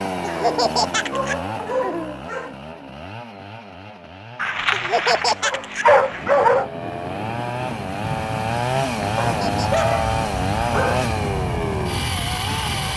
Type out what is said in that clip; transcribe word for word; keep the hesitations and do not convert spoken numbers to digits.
(no speech)